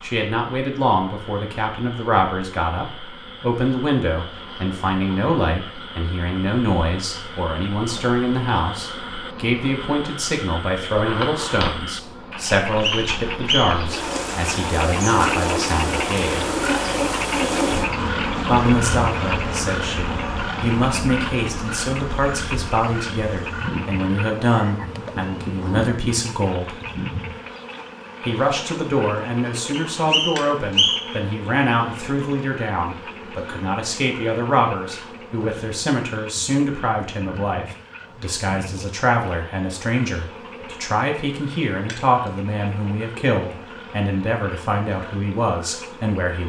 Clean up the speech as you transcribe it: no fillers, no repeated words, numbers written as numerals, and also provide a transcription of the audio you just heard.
She had not waited long before the captain of the robbers got up, opened the window, and finding no light, and hearing no noise, or anyone stirring in the house, gave the appointed signal by throwing little stones, several of which hit the jars, as he doubted not by the sound it gave. "Baba Mustapha," said she, "you must make haste and sew the parts of this body together, and when you have done, I will give you another piece of gold." He rushed to the door, and no sooner saw the door open than he ran out and threw the leader down, but could not escape the other robbers, who with their scimitars soon deprived him of life, disguised as a traveler and a stranger, to try if he can hear any talk of the man whom we have killed, and endeavor to find out who he was, and where he